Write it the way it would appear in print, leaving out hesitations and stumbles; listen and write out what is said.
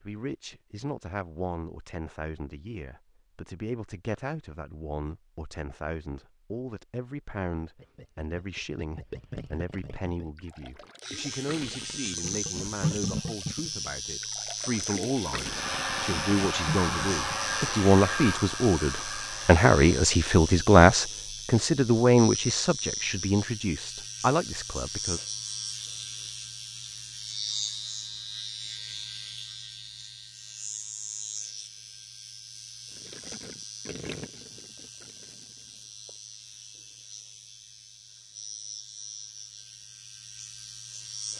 To be rich is not to have 1 or 10,000 a year, but to be able to get out of that 1 or 10,000 all that every pound and every shilling and every penny will give you. If she can only succeed in making a man know the whole truth about it, free from all lies, she'll do what she's going to do. 51 Lafitte was ordered, and Harry, as he filled his glass, considered the way in which his subject should be introduced. I like this club because